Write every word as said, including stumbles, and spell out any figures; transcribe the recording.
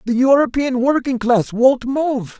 The European working class won't move.